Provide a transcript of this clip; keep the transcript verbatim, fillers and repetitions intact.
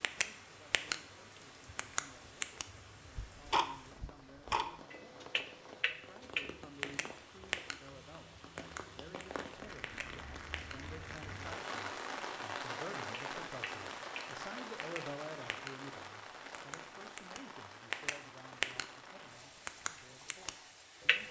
Converting difficulty. Design de Arabella era ang Trinidad at its first Navy before the ground block of Manila on board the fort.